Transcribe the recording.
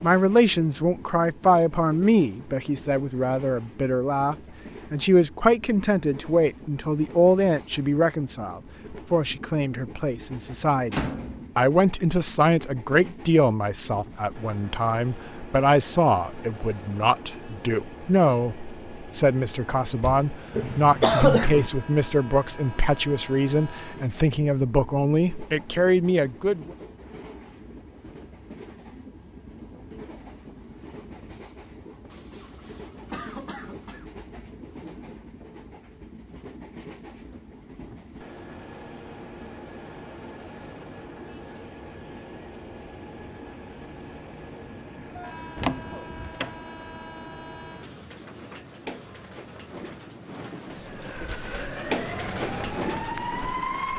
"My relations won't cry fie upon me," Becky said with rather a bitter laugh, and she was quite contented to wait until the old aunt should be reconciled before she claimed her place in society. "I went into science a great deal myself at one time, but I saw it would not do." "No," said Mr. Casaubon, not keeping pace with Mr. Brooks' impetuous reason, and thinking of the book only. "It carried me a good way."